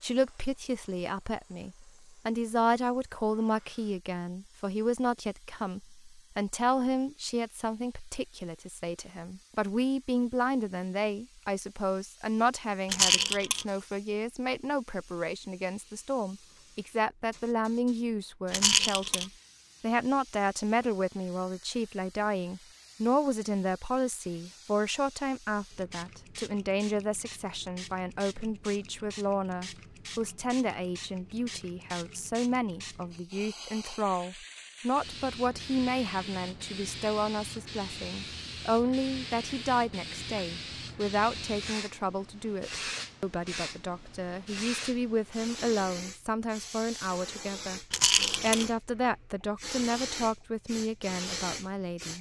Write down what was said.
She looked piteously up at me, and desired I would call the Marquis again, for he was not yet come, and tell him she had something particular to say to him. But we, being blinder than they, I suppose, and not having had a great snow for years, made no preparation against the storm, except that the lambing ewes were in shelter. They had not dared to meddle with me while the chief lay dying, nor was it in their policy, for a short time after that, to endanger their succession by an open breach with Lorna, whose tender age and beauty held so many of the youth in thrall. Not but what he may have meant to bestow on us his blessing, only that he died next day, without taking the trouble to do it. Nobody but the doctor, who used to be with him alone, sometimes for an hour together. And after that the doctor never talked with me again about my lady.